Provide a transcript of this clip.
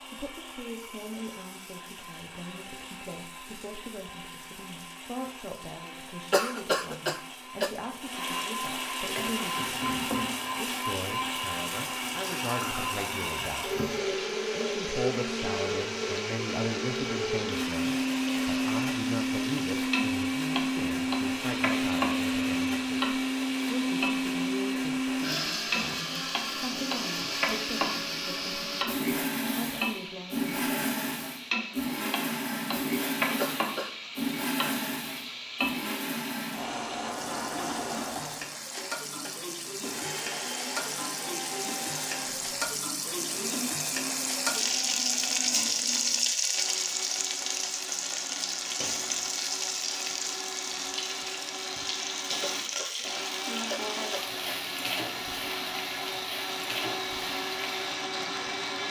She put the keys firmly on so she carried them in a kitchen place before she went into the sitting room. Florence felt bad because she really didn't want her, and she asked Mrs. Whittaker, but she really didn't. This boy, however, I regard with a great deal of doubt. We've been told of Saladin and many other wicked and famous men, but I do not believe it to be fair to fight my child into any mistake.